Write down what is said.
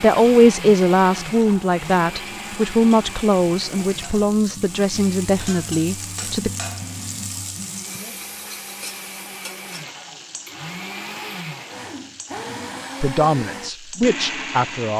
There always is a last wound like that, which will not close and which prolongs the dressings indefinitely to the predominance, which, after all,